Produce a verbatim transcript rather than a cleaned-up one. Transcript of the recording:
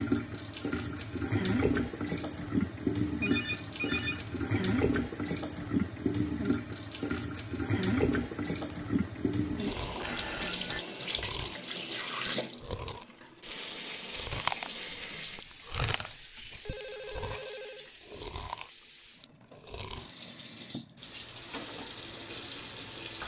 (no speech)